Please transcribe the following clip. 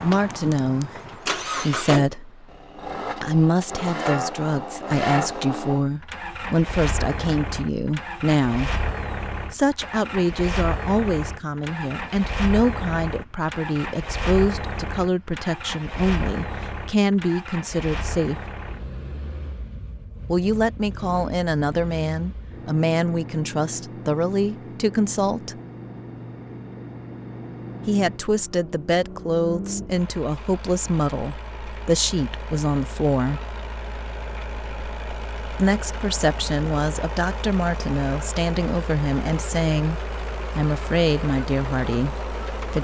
Martineau, he said, I must have those drugs I asked you for when first I came to you. Now, such outrages are always common here, and no kind of property exposed to colored protection only can be considered safe. Will you let me call in another man, a man we can trust thoroughly, to consult? He had twisted the bedclothes into a hopeless muddle. The sheet was on the floor. Next perception was of Dr. Martineau standing over him and saying, I'm afraid, my dear Hardy, the